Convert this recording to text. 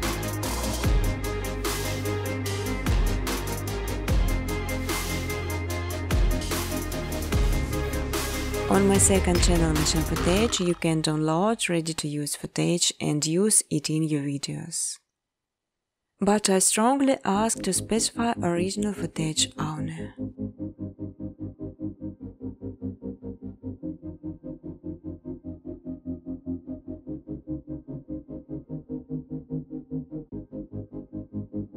On my second channel Mission Footage, you can download ready-to-use footage and use it in your videos. But I strongly ask to specify original footage only.